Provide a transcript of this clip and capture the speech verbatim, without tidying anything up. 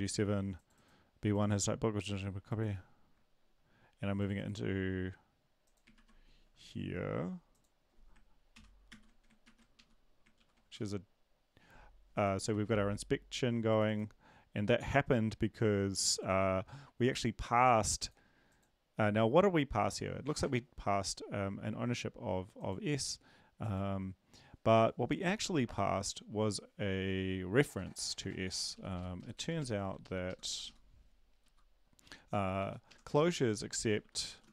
G seven, B one has type block, which is a copy. And I'm moving it into here. Which is a, uh, so we've got our inspection going, and that happened because uh, we actually passed, uh, now what did we pass here? It looks like we passed um, an ownership of, of S, um, but what we actually passed was a reference to S. Um, it turns out that uh, closures accept